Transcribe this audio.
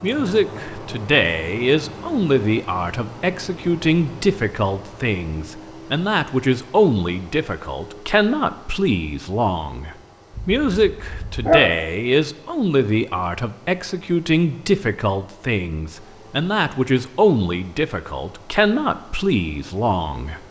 Music today is only the art of executing difficult things, and that which is only difficult cannot please long. Music today is only the art of executing difficult things, and that which is only difficult cannot please long.